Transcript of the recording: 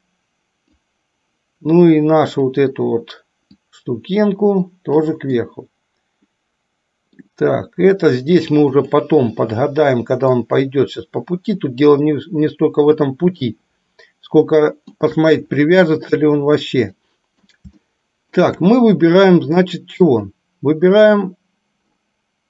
Ну и нашу вот эту вот штукенку тоже кверху. Так, это здесь мы уже потом подгадаем, когда он пойдет сейчас по пути. Тут дело не столько в этом пути, сколько посмотреть, привяжется ли он вообще. Так, мы выбираем, значит, чего? Выбираем